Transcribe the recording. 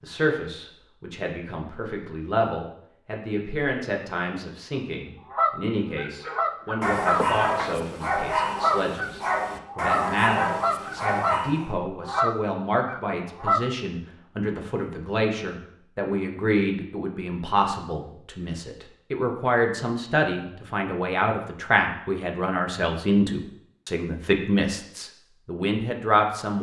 The surface, which had become perfectly level, had the appearance at times of sinking. In any case, one would have thought so from the case of the sledges. For that matter, South Depot was so well marked by its position under the foot of the glacier that we agreed it would be impossible to miss it. It required some study to find a way out of the trap we had run ourselves into, seeing the thick mists. The wind had dropped somewhat.